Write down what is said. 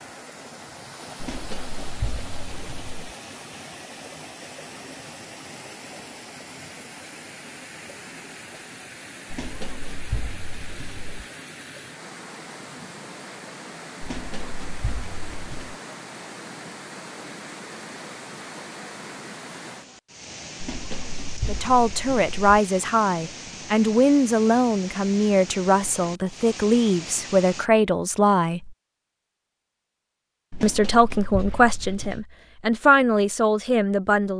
The tall turret rises high, and winds alone come near to rustle the thick leaves where their cradles lie. Mr. Tulkinghorn questioned him, and finally sold him the bundle